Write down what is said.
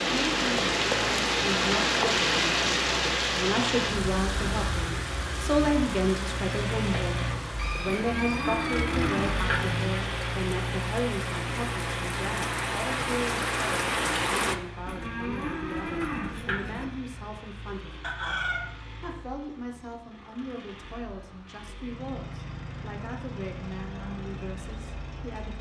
When I said you were to help them, so they began to struggle homeward. When they had got a little way up the hill, they met the hoes and cottons and grass, all through the forest, and the man himself in front of them. I valued myself on honorable toils and just rewards, like other great men on the reverses, he added